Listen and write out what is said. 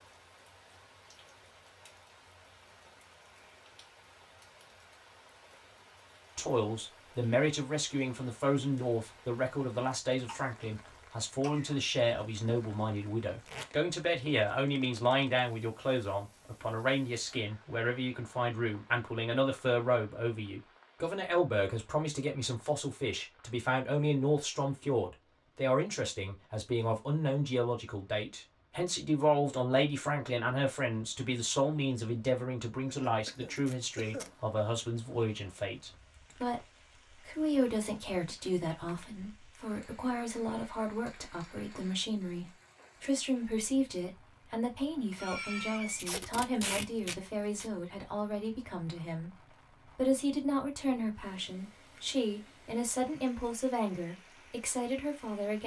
Toils, the merit of rescuing from the frozen north the record of the last days of Franklin, has fallen to the share of his noble-minded widow. Going to bed here only means lying down with your clothes on, upon a reindeer skin, wherever you can find room, and pulling another fur robe over you. Governor Elberg has promised to get me some fossil fish, to be found only in North Strom Fjord. They are interesting, as being of unknown geological date. Hence it devolved on Lady Franklin and her friends to be the sole means of endeavouring to bring to light the true history of her husband's voyage and fate. But Kuyo doesn't care to do that often, for it requires a lot of hard work to operate the machinery. Tristram perceived it, and the pain he felt from jealousy taught him how dear the fair Isolde had already become to him. But as he did not return her passion, she, in a sudden impulse of anger, excited her father again.